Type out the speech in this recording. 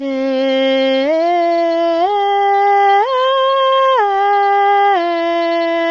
(no speech)